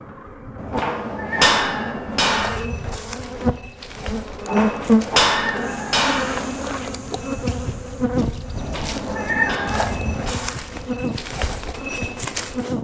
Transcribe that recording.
(no speech)